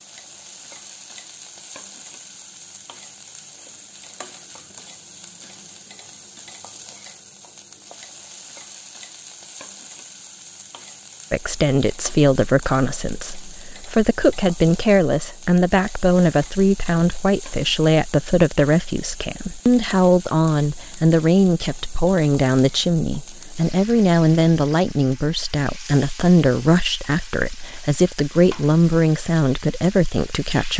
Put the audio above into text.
Extend its field of reconnaissance, for the cook had been careless, and the backbone of a 3-pound whitefish lay at the foot of the refuse can. The wind howled on, and the rain kept pouring down the chimney, and every now and then the lightning burst out, and the thunder rushed after it, as if the great lumbering sound could ever think to catch